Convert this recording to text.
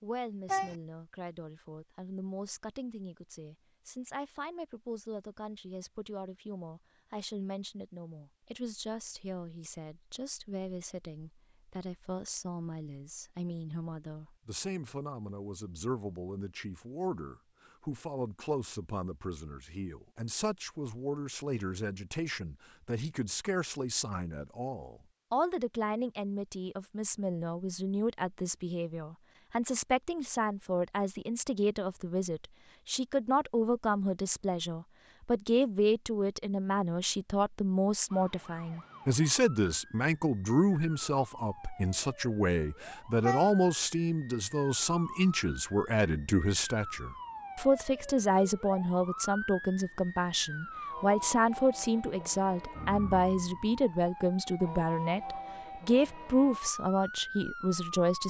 Well, Miss Milner, cried Dorriforth, and in the most cutting thing he could say, since I find my proposal of the country has put you out of humour, I shall mention it no more. It was just here, he said, just where we're sitting, that I first saw my Liz, I mean her mother. The same phenomena was observable in the chief warder, who followed close upon the prisoner's heel, and such was Warder Slater's agitation that he could scarcely sign at all. All the declining enmity of Miss Milner was renewed at this behaviour, and suspecting Sandford as the instigator of the visit, she could not overcome her displeasure, but gave way to it in a manner she thought the most mortifying. As he said this, Mankell drew himself up in such a way that it almost seemed as though some inches were added to his stature. Forth fixed his eyes upon her with some tokens of compassion, while Sandford seemed to exult, and by his repeated welcomes to the baronet, gave proofs how much he was rejoiced to